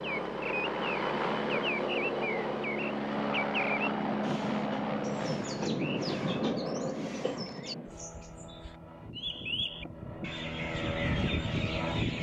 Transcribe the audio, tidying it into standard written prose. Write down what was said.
(no speech)